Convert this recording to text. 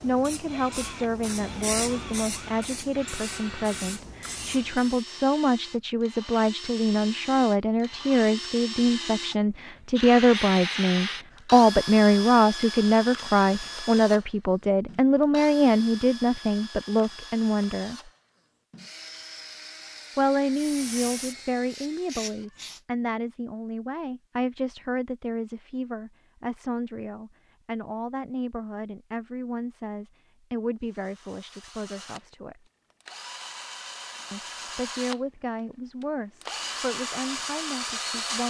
No one could help observing that Laura was the most agitated person present. She trembled so much that she was obliged to lean on Charlotte, and her tears gave the infection to the other bridesmaids, all but Mary Ross, who could never cry when other people did, and little Mary Ann, who did nothing but look and wonder. Well, Amy yielded very amiably, and that is the only way. I have just heard that there is a fever at Sondrio, and all that neighborhood, and everyone says it would be very foolish to expose ourselves to it. But here with Guy it was worse, for it was unkind not to speak